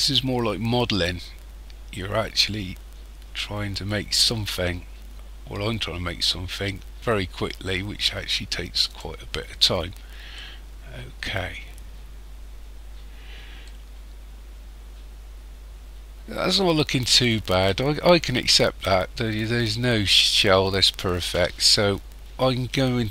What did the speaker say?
This is more like modelling. You're actually trying to make something, well, I'm trying to make something very quickly, which actually takes quite a bit of time. Okay. That's not looking too bad. I can accept that. There's no shell that's perfect, so I'm going